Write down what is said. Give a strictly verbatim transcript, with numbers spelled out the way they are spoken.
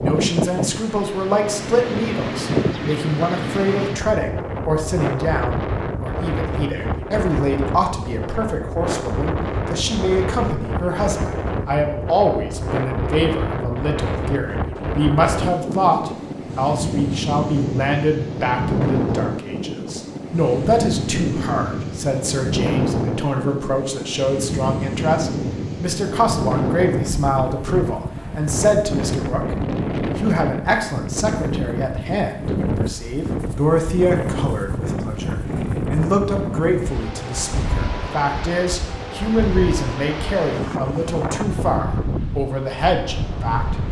The ocean's unscruples were like split needles, making one afraid of treading, or sitting down, or even eating. Every lady ought to be a perfect horsewoman, that she may accompany her husband. I have always been in favor of a little theory. We must have thought, else we shall be landed back in the Dark Ages. No, that is too hard, said Sir James in a tone of reproach that showed strong interest. Mister Costlethorne gravely smiled approval, and said to Mister Brooke, "You have an excellent secretary at hand, you perceive." Dorothea colored with pleasure, and looked up gratefully to the speaker. Fact is, human reason may carry a little too far, over the hedge, in fact.